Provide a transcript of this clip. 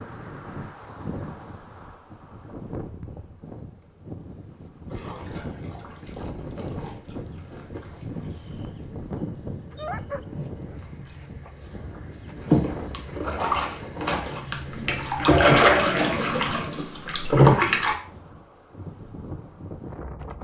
(no speech)